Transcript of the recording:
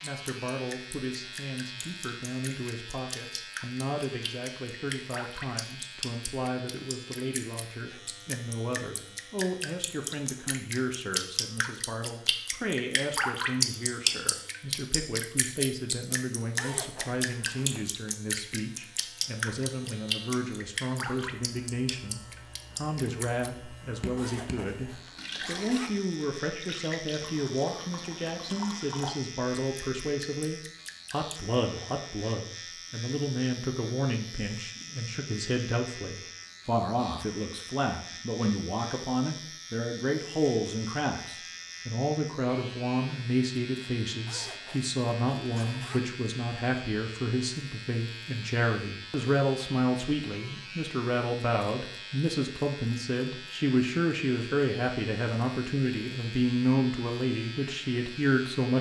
Master Bartle put his hands deeper down into his pockets and nodded exactly 35 times to imply that it was the Lady Lodger and no other. "Oh, ask your friend to come here, sir," said Mrs. Bartle. "Pray ask your friend here, sir." Mr. Pickwick, whose face had been undergoing most surprising changes during this speech, and was evidently on the verge of a strong burst of indignation, calmed his wrath as well as he could. "But won't you refresh yourself after your walk, Mr. Jackson?" said Mrs. Bartle persuasively. "Hot blood, hot blood." And the little man took a warning pinch and shook his head doubtfully. "Far off it looks flat, but when you walk upon it, there are great holes and cracks." In all the crowd of wan, emaciated faces, he saw not one which was not happier for his sympathy and charity. Mrs. Rattle smiled sweetly, Mr. Rattle bowed, and Mrs. Plumpton said she was sure she was very happy to have an opportunity of being known to a lady which she adhered so much